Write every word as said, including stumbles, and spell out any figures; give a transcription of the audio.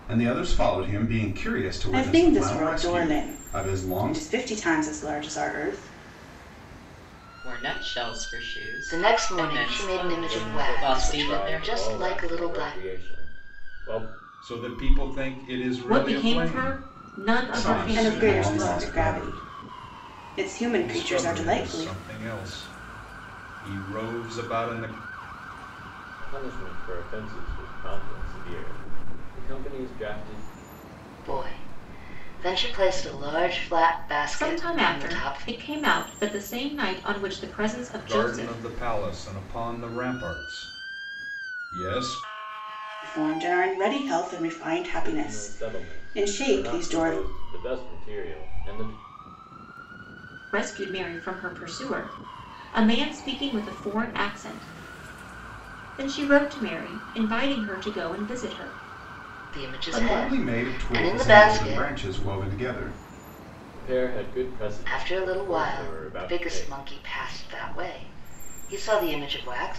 And the others followed him, being curious to witness the this final rescue doorman, of his long... which is fifty times as large as our Earth. Wore nutshells for shoes. The next morning, she made an image of wax, just like a little black... Well, so that people think it is really what became of her? None of her and of greater specific gravity. Its human creatures are delightfully... Something else. He roves about in the... Punishment for offenses was prompt and severe. The company is drafted... Boy. Then she placed a large flat basket Sometime after, the top. It came out that the same night on which the presence of Garden Joseph... of the palace and upon the ramparts. Yes? Formed and are in ready health and refined happiness. In shape, these doors... The best material and the... rescued Mary from her pursuer, a man speaking with a foreign accent. Then she wrote to Mary, inviting her to go and visit her. The image's head, made of twigs and in the basket, and branches woven together. The pair had good precedent. After a little while, the biggest monkey passed that way. He saw the image of wax